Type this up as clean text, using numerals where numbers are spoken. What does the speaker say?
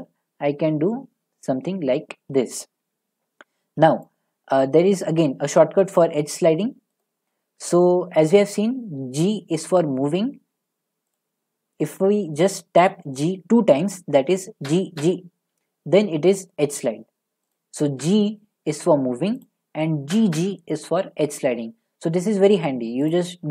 I can do something like this. Now there is again a shortcut for edge sliding. So as we have seen, G is for moving. If we just tap G 2 times, that is G, then it is edge slide. So G is for moving and GG is for edge sliding. So this is very handy. You just